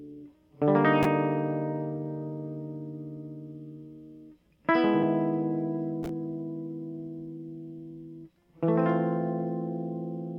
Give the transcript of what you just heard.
(no speech)